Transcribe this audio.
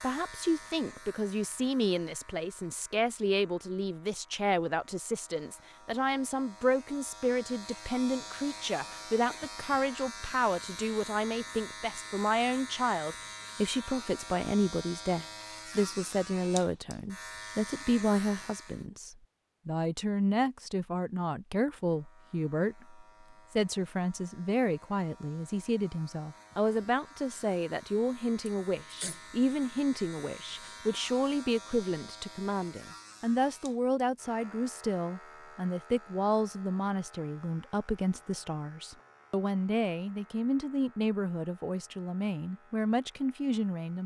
Perhaps you think because you see me in this place and scarcely able to leave this chair without assistance, that I am some broken-spirited, dependent creature without the courage or power to do what I may think best for my own child. If she profits by anybody's death, this was said in a lower tone, let it be by her husband's. Thy turn next, if art not careful, Hubert, said Sir Francis very quietly as he seated himself. I was about to say that your hinting a wish, even hinting a wish, would surely be equivalent to commanding. And thus the world outside grew still, and the thick walls of the monastery loomed up against the stars. So one day they came into the neighborhood of Oyster-le-Main, where much confusion reigned